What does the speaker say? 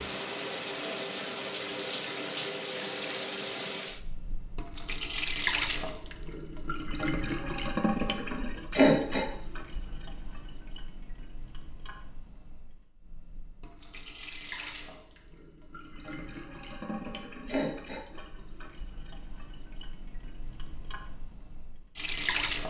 (no speech)